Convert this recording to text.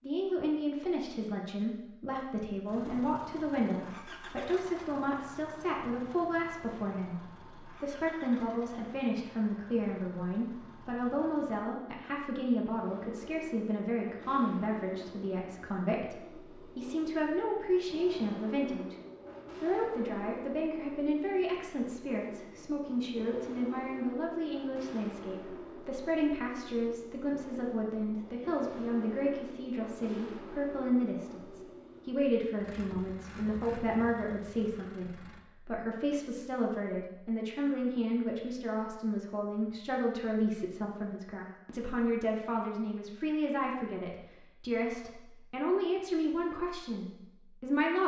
The Anglo-Indian finished his luncheon, left the table, and walked to the window, but Joseph Wilmot still sat with a full glass before him. The sparkling bubbles had vanished from the clear amber wine, but although Moselle, at half a guinea a bottle, could scarcely have been a very common beverage to the ex-convict, he seemed to have no appreciation of the vintage. Throughout the drive the banker had been in very excellent spirits, smoking cheroots and admiring the lovely English landscape, the spreading pastures, the glimpses of woodland, the hills beyond the grey cathedral city, purple in the distance. He waited for a few moments, in the hope that Margaret would say something, but her face was still averted, and the trembling hand which Mr. Austen was holding struggled to release itself from his grasp. "It's upon your dead father's name as freely as I forget it, dearest, and only answer me one question. Is my love